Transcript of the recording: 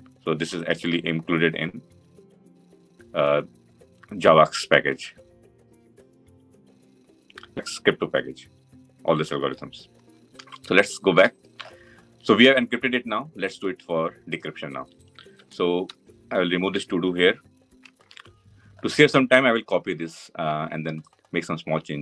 So this is actually included in JavaX package, Crypto package, all these algorithms. So let's go back. So we have encrypted it now. Let's do it for decryption now. So I will remove this to do here. To save some time, I will copy this and then make some small changes.